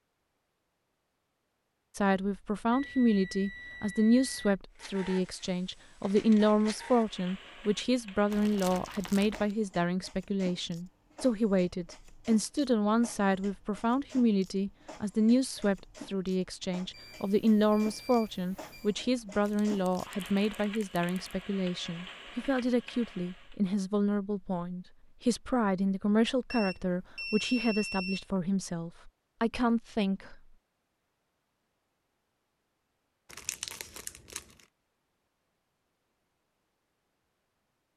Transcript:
Sighed with profound humility as the news swept through the exchange of the enormous fortune which his brother-in-law had made by his daring speculation. So he waited, and stood on one side with profound humility as the news swept through the exchange of the enormous fortune which his brother-in-law had made by his daring speculation. He felt it acutely in his vulnerable point, his pride in the commercial character which he had established for himself. "I can't think,"